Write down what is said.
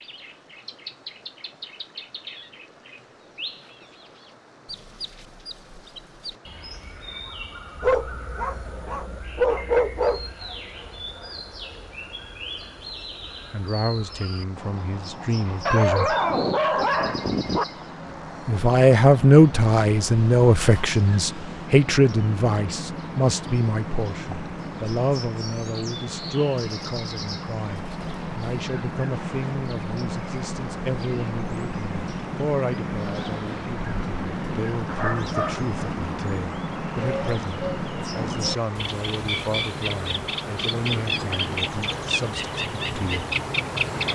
and roused him from his dream of pleasure. If I have no ties and no affections, hatred and vice must be my portion. The love of another will destroy the cause of my crime, and I shall become a thing of whose existence everyone will be ignorant. Or I declare that I will be continued. They will prove the truth of my tale. But at present, as the sun is already far declined, I shall only have time to repeat the substance to you.